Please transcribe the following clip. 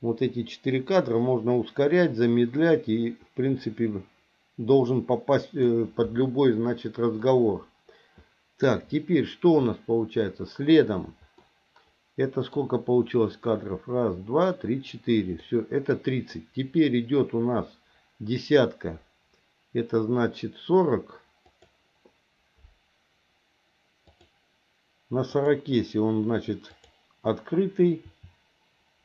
вот эти 4 кадра можно ускорять, замедлять и в принципе должен попасть под любой, значит, разговор. Так, теперь что у нас получается? Следом. Это сколько получилось кадров? 1, 2, 3, 4. Все, это 30. Теперь идет у нас десятка. Это значит 40. На 40, он, значит, открытый.